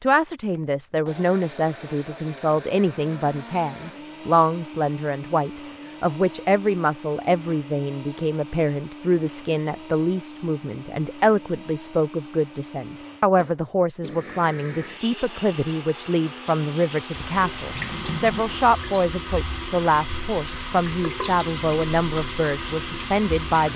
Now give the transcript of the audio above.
To ascertain this there was no necessity to consult anything but his hands, long, slender, and white, of which every muscle, every vein became apparent through the skin at the least movement, and eloquently spoke of good descent. However, the horses were climbing the steep acclivity which leads from the river to the castle. Several shop boys approached the last horse, from whose saddle bow a number of birds were suspended by